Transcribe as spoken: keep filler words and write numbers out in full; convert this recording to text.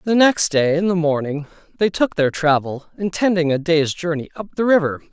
The next day in the morning, they took their travel, intending a day's journey up the river.